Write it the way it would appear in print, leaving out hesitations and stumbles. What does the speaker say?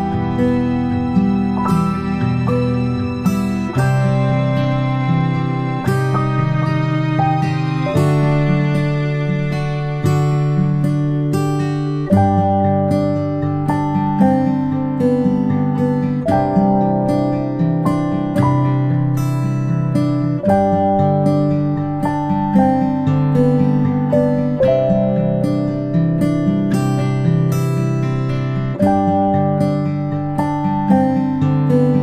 (no speech)